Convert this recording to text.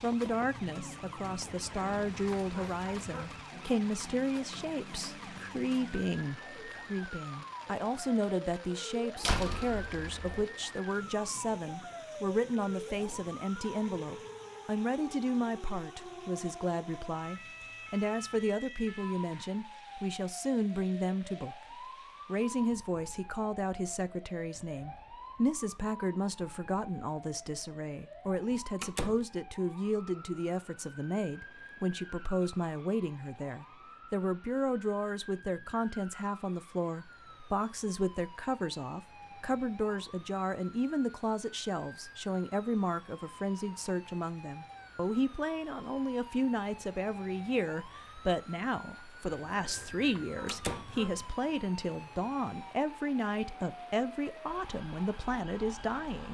From the darkness across the star-jeweled horizon came mysterious shapes, creeping. I also noted that these shapes, or characters, of which there were just 7, were written on the face of an empty envelope. "I'm ready to do my part," was his glad reply. "And as for the other people you mentioned, we shall soon bring them to book." Raising his voice, he called out his secretary's name. Mrs. Packard must have forgotten all this disarray, or at least had supposed it to have yielded to the efforts of the maid when she proposed my awaiting her there. There were bureau drawers with their contents half on the floor, boxes with their covers off, cupboard doors ajar, and even the closet shelves showing every mark of a frenzied search among them. Oh, he played on only a few nights of every year, but now, for the last 3 years, he has played until dawn every night of every autumn when the planet is dying.